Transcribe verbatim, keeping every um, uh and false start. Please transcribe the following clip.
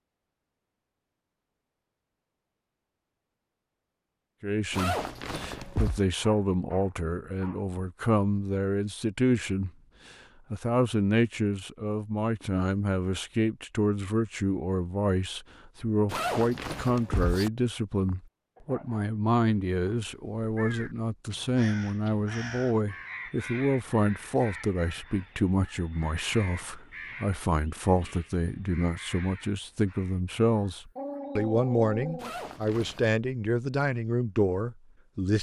If they seldom alter and overcome their institution. A thousand natures of my time have escaped towards virtue or vice through a quite contrary discipline. What my mind is, why was it not the same when I was a boy? If the world find fault that I speak too much of myself, I find fault that they do not so much as think of themselves. One morning, I was standing near the dining room door, listening